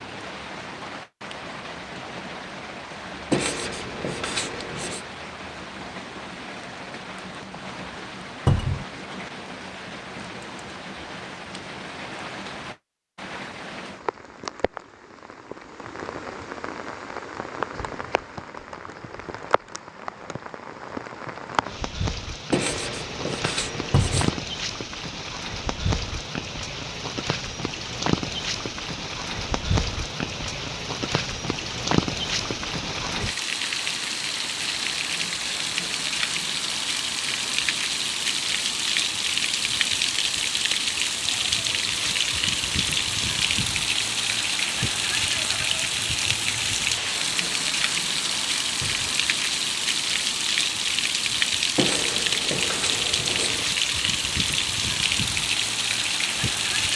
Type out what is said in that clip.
(no speech)